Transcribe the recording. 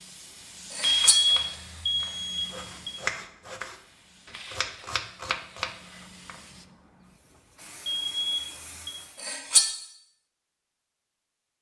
(no speech)